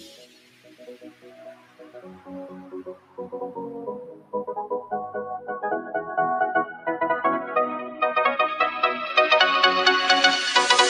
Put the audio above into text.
(no speech)